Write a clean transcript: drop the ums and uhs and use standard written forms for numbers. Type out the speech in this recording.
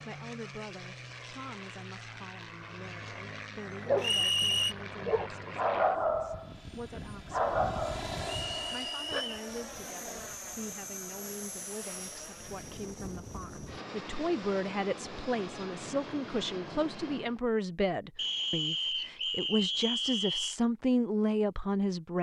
My elder brother, Tom as I must call him in my narrative, 30 years old from the Canadian Justice Office, was at Oxford. My father and I lived together, he having no means of living except what came from the farm. The toy bird had its place on a silken cushion close to the Emperor's bed. It was just as if something lay upon his breast.